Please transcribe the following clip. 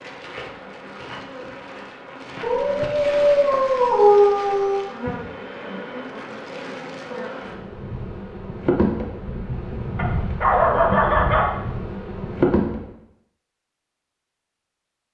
(no speech)